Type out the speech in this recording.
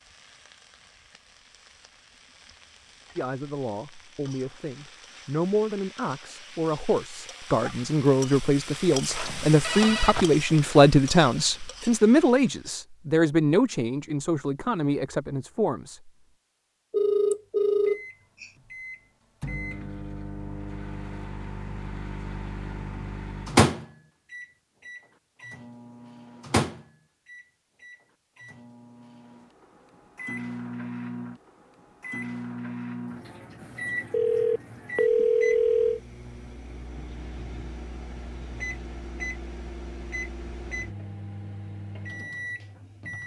The eyes of the law, only a thing, no more than an ox or a horse. Gardens and groves replaced the fields, and the free population fled to the towns. Since the Middle Ages, there has been no change in social economy except in its forms.